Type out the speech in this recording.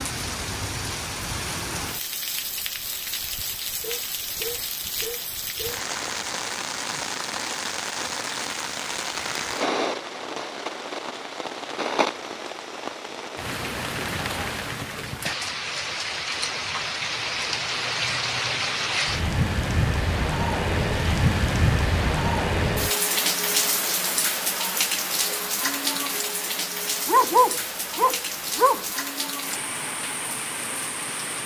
(no speech)